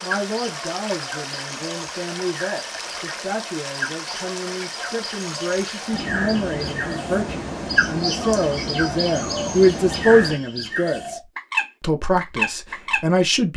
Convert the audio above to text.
I love dogs that I'm going to family vet. The statuary does come in inscription graciously commemorating his virtue and the sorrows of his heir, who is disposing of his goods. Practice, and I should